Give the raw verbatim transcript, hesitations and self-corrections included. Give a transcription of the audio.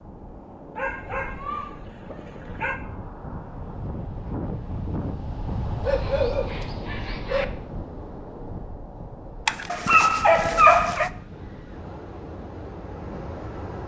(no speech)